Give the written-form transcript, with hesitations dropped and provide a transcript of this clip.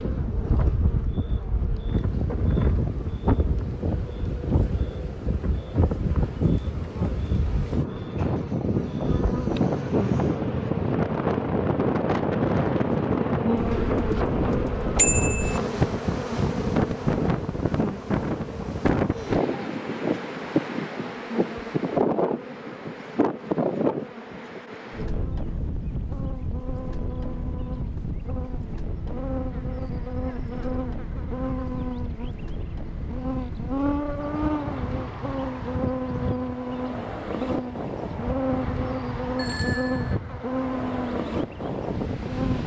(no speech)